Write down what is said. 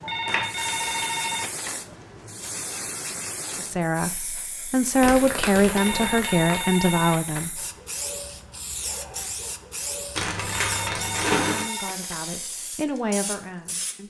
Sarah, and Sarah would carry them to her garret and devour them. And guard about it in a way of her own.